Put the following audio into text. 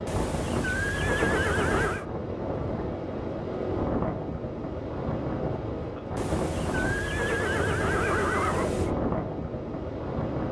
(no speech)